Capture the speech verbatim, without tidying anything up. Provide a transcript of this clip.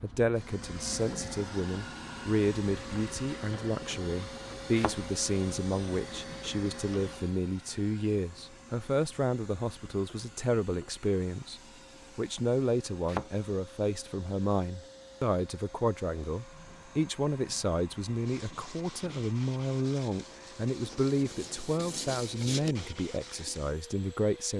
A delicate and sensitive woman, reared amid beauty and luxury, these were the scenes among which she was to live for nearly two years. Her first round of the hospitals was a terrible experience, which no later one ever effaced from her mind. Sides of a quadrangle, each one of its sides was nearly a quarter of a mile long, and it was believed that twelve thousand men could be exercised in the great centre.